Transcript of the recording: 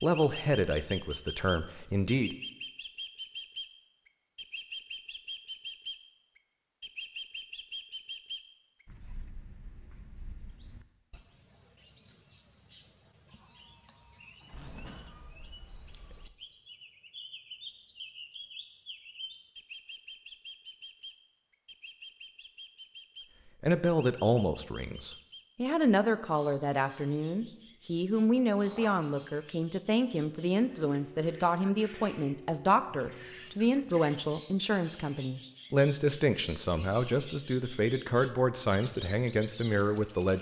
Level-headed, I think, was the term. Indeed. And a bell that almost rings. He had another caller that afternoon. He whom we know as the onlooker came to thank him for the influence that had got him the appointment as doctor to the influential insurance company. Lends distinction somehow, just as do the faded cardboard signs that hang against the mirror with the legend